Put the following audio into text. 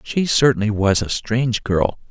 She certainly was a strange girl.